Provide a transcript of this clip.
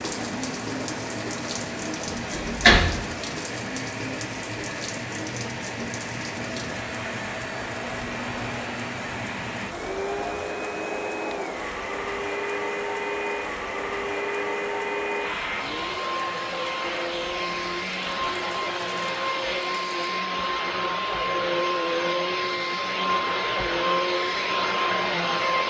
(no speech)